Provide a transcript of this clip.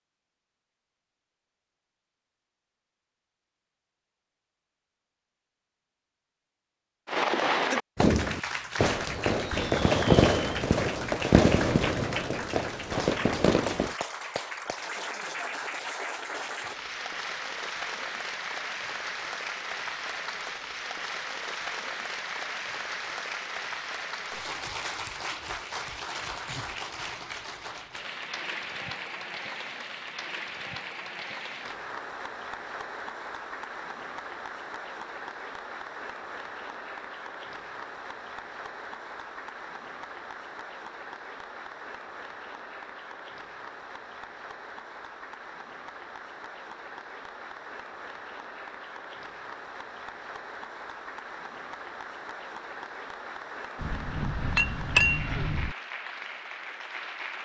(no speech)